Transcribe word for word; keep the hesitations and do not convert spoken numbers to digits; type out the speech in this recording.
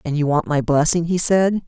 And you want my blessing, he said.